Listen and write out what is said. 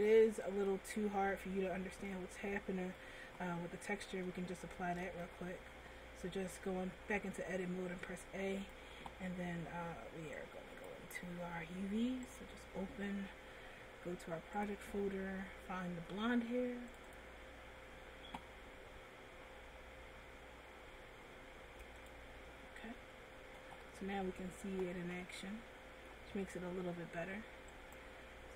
It is a little too hard for you to understand what's happening with the texture. We can just apply that real quick. So just going back into edit mode and press A, and then we are going to go into our UVs. So just open, go to our project folder, find the blonde hair. Okay, so now we can see it in action, which makes it a little bit better.